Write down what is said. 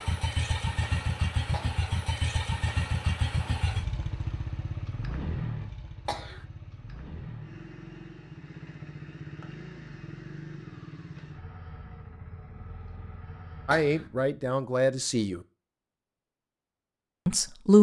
I ain't right down glad to see you.